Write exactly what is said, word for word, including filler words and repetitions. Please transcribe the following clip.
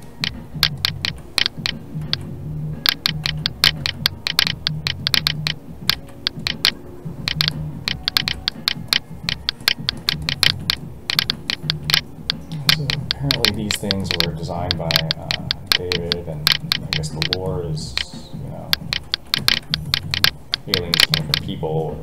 So apparently these things were designed by uh, David, and I guess the lore is, you know, aliens came from people.